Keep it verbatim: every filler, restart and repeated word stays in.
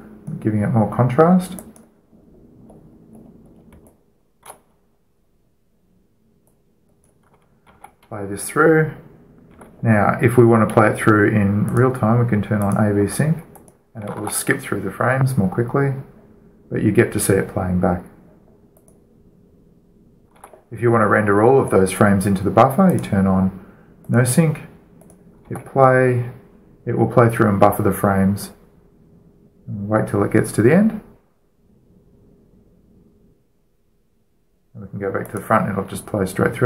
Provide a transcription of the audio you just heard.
giving it more contrast. Play this through. Now, if we want to play it through in real time, we can turn on A V Sync and it will skip through the frames more quickly, but you get to see it playing back. If you want to render all of those frames into the buffer, you turn on No Sync, hit play, it will play through and buffer the frames. Wait till it gets to the end. And we can go back to the front and it'll just play straight through.